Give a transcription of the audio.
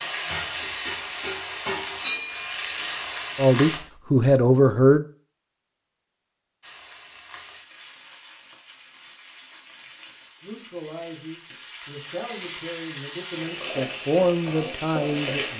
Aldi, who had overheard. Neutralizes the salutary ligaments that form the tines